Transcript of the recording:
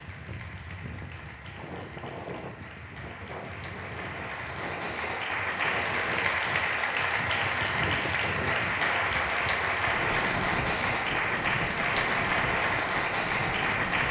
(no speech)